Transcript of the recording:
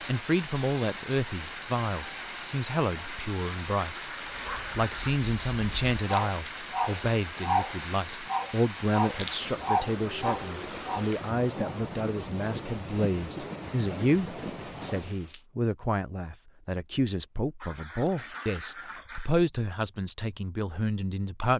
and freed from all that's earthy, vile, sings hallowed, pure and bright, like scenes in some enchanted isle, or bathed in liquid light. Old Bramlett had struck the table sharply, and the eyes that looked out of his mask had blazed. "Is it you?" said he, with a quiet laugh, "that accuses Pope of a ball?" "Yes, opposed her husband's taking Bill Herndon into partnership